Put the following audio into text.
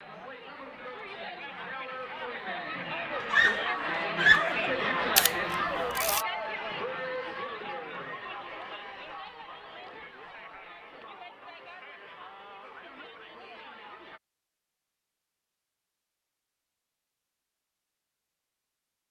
(no speech)